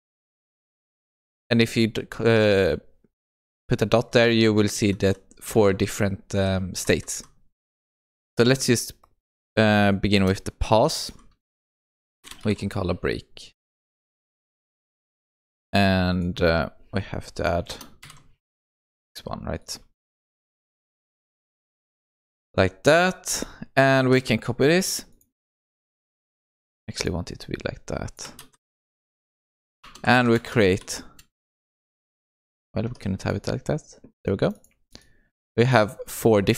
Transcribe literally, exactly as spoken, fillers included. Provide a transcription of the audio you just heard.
And if you uh, put a dot there, you will see that four different um, states. So let's just uh, begin with the pause. We can call a break. And uh, we have to add this one, right? Like that. And we can copy this. Actually want it to be like that. And we create, well, we cannot have it like that. There we go. We have four different